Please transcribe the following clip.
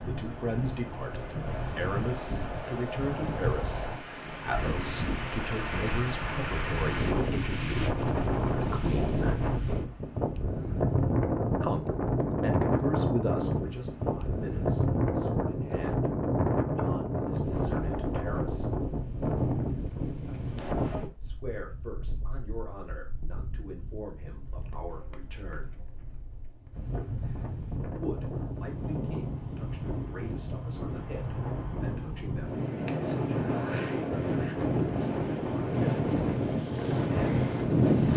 The two friends departed, Aramis to return to Paris, Athos to take measures preparatory to an interview with the queen. "Come and converse with us for just 5 minutes, sword in hand, on this deserted terrace. Swear first, on your honor, not to inform him of our return." Wood, like the king, touched the great stars on the head, and touching them, such as shake their shoulders, are hence sword in hand.